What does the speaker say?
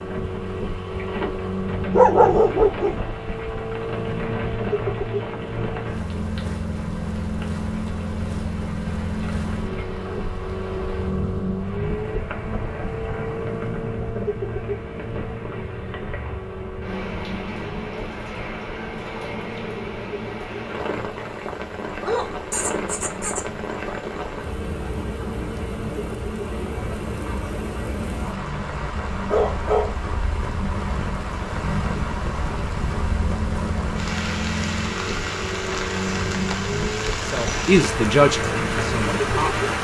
Is the judgment.